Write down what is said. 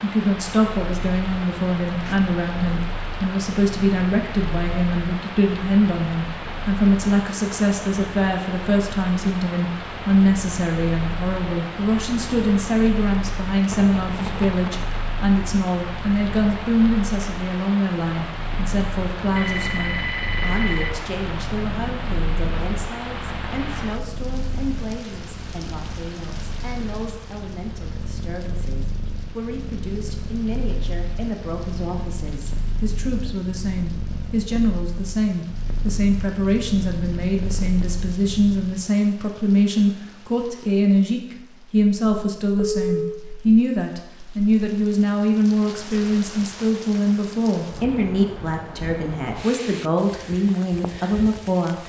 He could not stop what was going on before him and around him, and was supposed to be directed by him and to depend on him, and from its lack of success this affair for the first time seemed to him unnecessary and horrible. The Russians stood in serried ranks behind Semyonov's village and its knoll, and their guns boomed incessantly along their line and sent forth clouds of smoke. On the exchange there were hurricanes and landslides and snowstorms and blazes and volcanoes, and those elemental disturbances were reproduced in miniature in the broker's offices. His troops were the same, his generals the same preparations had been made, the same dispositions, and the same proclamation courte et énergique. He himself was still the same. He knew that, and knew that he was now even more experienced and skillful than before. In her neat black turban hat was the gold green wing of a macaw.